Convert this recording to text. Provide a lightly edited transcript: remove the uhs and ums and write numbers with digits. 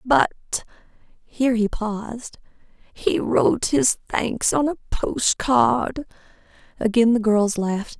But," here he paused, "he wrote his thanks on a postcard." Again the girls laughed.